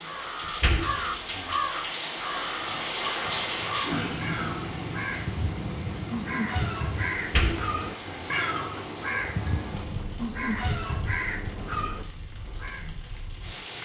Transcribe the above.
(no speech)